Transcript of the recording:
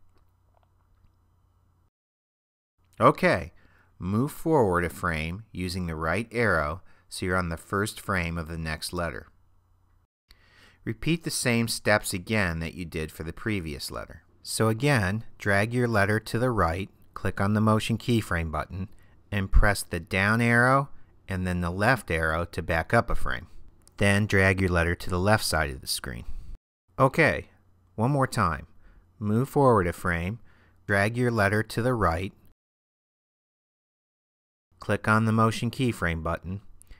Okay, move forward a frame using the right arrow so you're on the first frame of the next letter. Repeat the same steps again that you did for the previous letter. So again, drag your letter to the right, click on the motion keyframe button, and press the down arrow and then the left arrow to back up a frame. Then drag your letter to the left side of the screen. Okay, one more time. Move forward a frame, drag your letter to the right, click on the motion keyframe button,